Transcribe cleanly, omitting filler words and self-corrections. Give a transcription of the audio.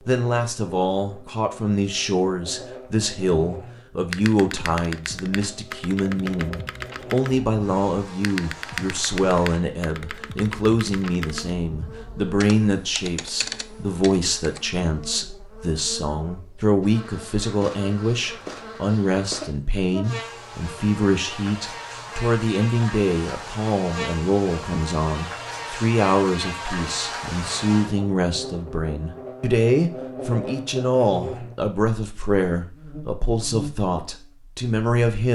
Then last of all, caught from these shores, this hill, of you, O tides, the mystic human meaning, only by law of you, your swell and ebb, enclosing me the same, the brain that shapes, the voice that chants this song. Through a week of physical anguish, unrest and pain, and feverish heat, toward the ending day a call and roll comes on, 3 hours of peace and soothing rest of brain. Today, from each and all, a breath of prayer, a pulse of thought, to memory of him